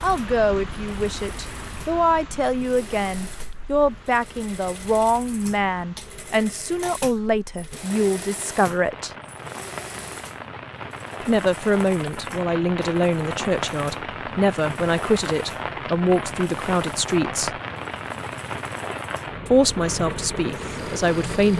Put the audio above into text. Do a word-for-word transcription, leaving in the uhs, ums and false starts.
I'll go if you wish it, though I tell you again, you're backing the wrong man, and sooner or later you'll discover it. Never for a moment while I lingered alone in the churchyard, never when I quitted it and walked through the crowded streets. Forced myself to speak, as I would fain